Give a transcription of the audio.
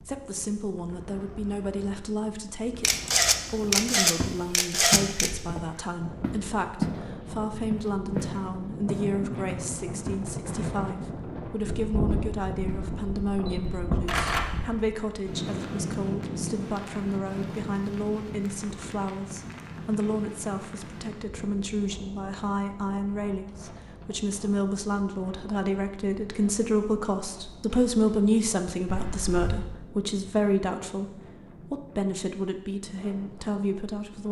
Except the simple one that there would be nobody left alive to take it. All London will be lying in plague pits by that time. In fact, far-famed London town, in the year of grace 1665, would have given one a good idea of pandemonium broke loose. Hanvay Cottage, as it was called, stood back from the road behind a lawn innocent of flowers, and the lawn itself was protected from intrusion by high iron railings, which Mr. Milbur's landlord had erected at considerable cost. Suppose Milbur knew something about this murder, which is very doubtful. What benefit would it be to him to have you put out of the